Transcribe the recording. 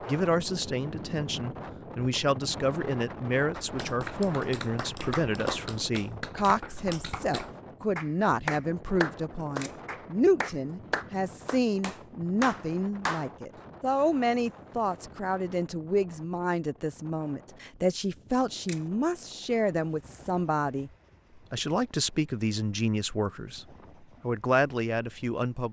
Give it our sustained attention, and we shall discover in it merits which our former ignorance prevented us from seeing. Cox himself could not have improved upon it. Newton has seen nothing like it. So many thoughts crowded into Wiggs's mind at this moment that she felt she must share them with somebody. I should like to speak of these ingenious workers. I would gladly add a few unpublished